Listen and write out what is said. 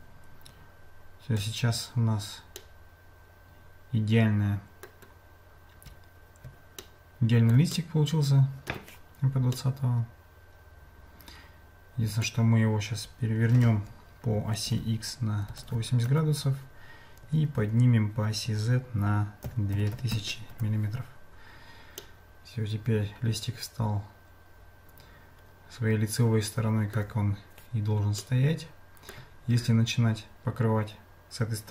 Все, сейчас у нас идеальный листик получился МП20. Единственное, что мы его сейчас перевернем по оси X на 180 градусов и поднимем по оси Z на 2000 миллиметров. Все, теперь листик встал своей лицевой стороной, как он и должен стоять. Если начинать покрывать с этой стороны,